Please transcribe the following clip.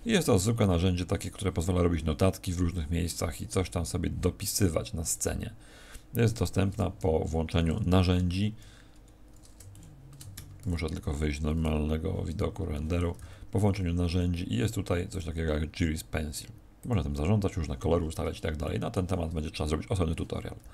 Jest to zwykłe narzędzie takie, które pozwala robić notatki w różnych miejscach i coś tam sobie dopisywać na scenie. Jest dostępna po włączeniu narzędzi. Muszę tylko wyjść z normalnego widoku renderu. Po włączeniu narzędzi i jest tutaj coś takiego jak Jiris Pencil. Można tym zarządzać, różne kolory ustawiać i tak dalej. Na ten temat będzie trzeba zrobić osobny tutorial.